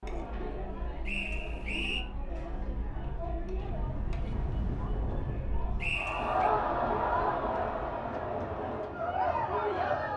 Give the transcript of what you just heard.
(no speech)